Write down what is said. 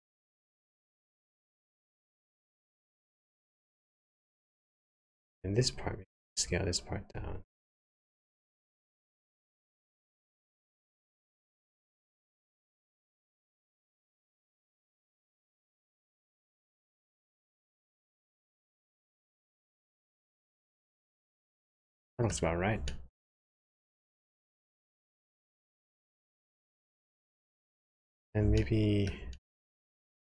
And this part, scale this part down. That looks about right. And maybe